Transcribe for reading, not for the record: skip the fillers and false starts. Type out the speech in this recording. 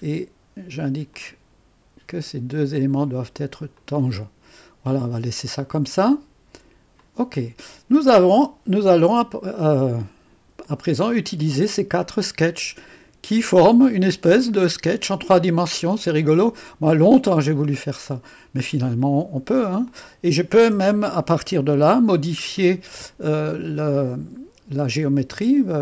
et j'indique que ces deux éléments doivent être tangents. Voilà, on va laisser ça comme ça. OK. Nous allons à présent utiliser ces 4 sketchs qui forment une espèce de sketch en 3 dimensions. C'est rigolo. Moi, longtemps, j'ai voulu faire ça. Mais finalement, on peut. Hein. Et je peux même, à partir de là, modifier la géométrie.